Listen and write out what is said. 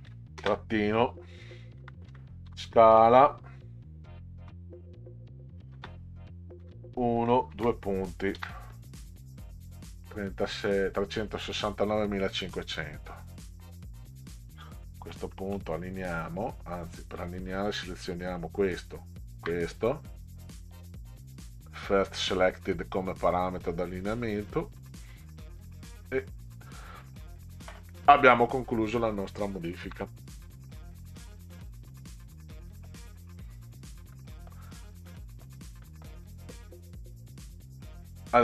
trattino, scala, 1, 2 punti, 369.500. A questo punto allineiamo, anzi per allineare selezioniamo questo, first selected come parametro d'allineamento, e abbiamo concluso la nostra modifica.